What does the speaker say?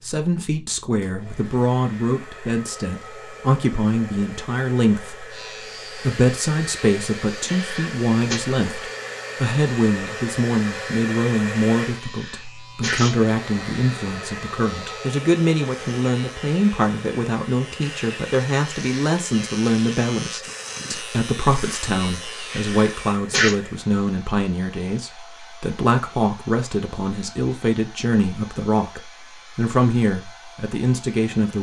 7 feet square with a broad roped bedstead occupying the entire length. A bedside space of but 2 feet wide was left. A headwind this morning made rowing more difficult, but counteracting the influence of the current. There's a good many what can learn the playing part of it without no teacher, but there has to be lessons to learn the balance. At the Prophet's Town, as White Cloud's village was known in pioneer days, the Black Hawk rested upon his ill-fated journey up the rock, and from here, at the instigation of the